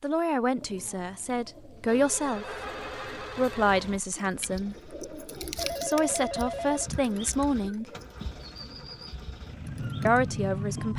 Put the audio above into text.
"The lawyer I went to, sir, said, 'Go yourself,'" replied Mrs. Hanson. "So I set off first thing this morning." Garrity over his companion